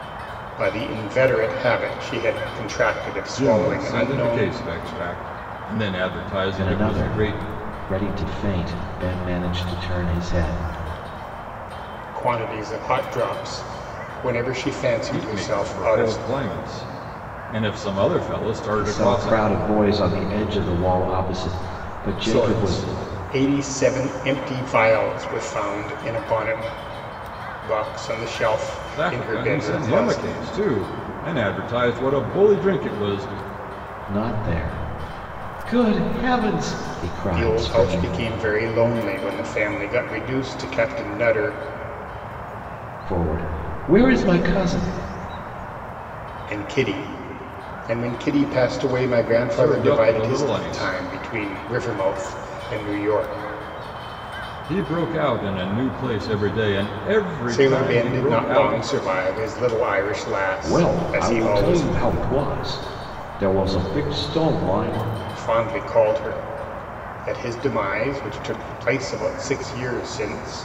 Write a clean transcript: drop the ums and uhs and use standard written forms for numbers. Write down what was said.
by the inveterate habit she had contracted of swallowing unknown... in the case of extract, and then advertising it was a great... Ready to faint, Ben managed to turn his head. Quantities of hot drops whenever she fancied herself out of climates. And if some other fellow started to cross... He saw a crowd of boys on the edge of the wall opposite, but Jacob was... 87 empty vials were found in a bonnet box on the shelf in her bedroom. Case too, and advertised what a bully drink it was. Not there. Good heavens! He cried. The old house became very lonely when the family got reduced to Captain Nutter. Forward. Where is my cousin? And Kitty. And when Kitty passed away, my grandfather divided his time between Rivermouth and New York. He broke out in a new place every day, and every Sailor Ben did not long survive his little Irish lass, as he always knew how it was. There was a big stone lying fondly called her. At his demise, which took place about 6 years since,